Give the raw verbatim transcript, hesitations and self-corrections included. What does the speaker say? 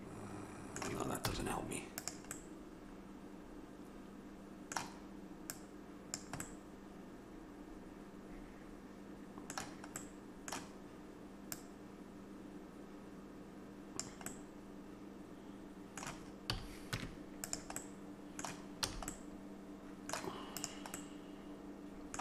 No, that doesn't help me.